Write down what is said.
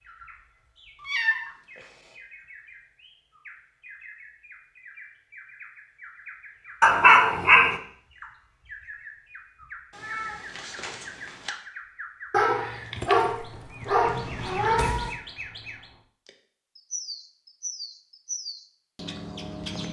(no speech)